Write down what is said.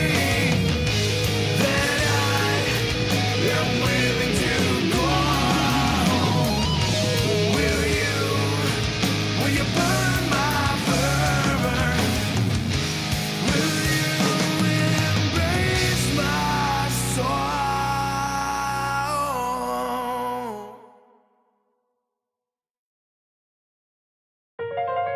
(no speech)